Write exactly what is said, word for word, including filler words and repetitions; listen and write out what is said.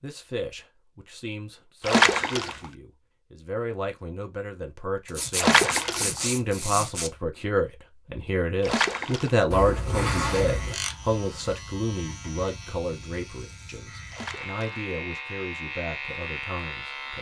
This fish, which seems so exquisite to you, is very likely no better than perch or salmon, but it seemed impossible to procure it, and here it is. Look at that large clumsy bed, hung with such gloomy, blood-colored drapery. An idea which carries you back to other times.